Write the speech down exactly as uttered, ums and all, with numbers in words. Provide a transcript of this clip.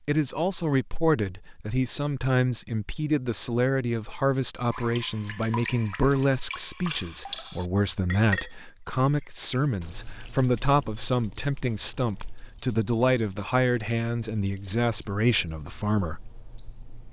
It is also reported that he sometimes impeded the celerity of harvest operations by making burlesque speeches, or worse than that, comic sermons, from the top of some tempting stump, to the delight of the hired hands and the exasperation of the farmer.